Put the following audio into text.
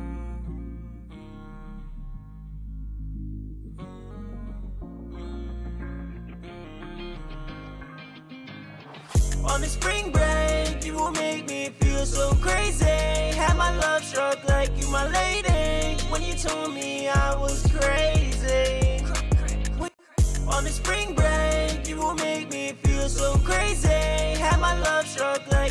On the spring break, you will make me feel so crazy. Had my love struck like you my lady. When you told me I was crazy. On the spring break, you will make me feel so crazy. Had my love struck like